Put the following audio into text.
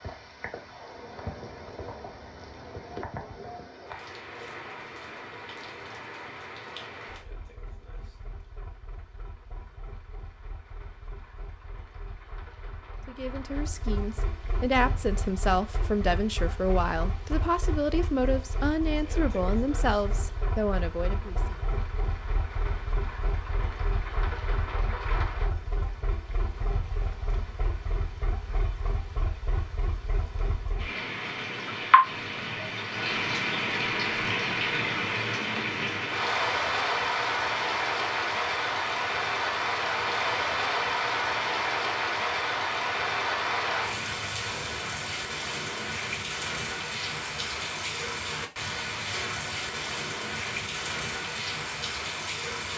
He gave into her schemes, and absented himself from Devonshire for a while, to the possibility of motives unanswerable in themselves, though unavoidably secret.